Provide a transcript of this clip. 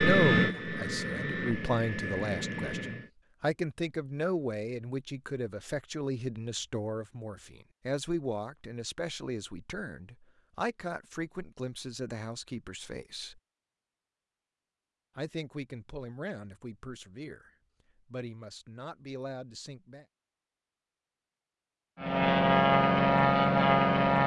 No, I said, replying to the last question. I can think of no way in which he could have effectually hidden a store of morphine. As we walked, and especially as we turned, I caught frequent glimpses of the housekeeper's face. I think we can pull him round if we persevere, but he must not be allowed to sink back.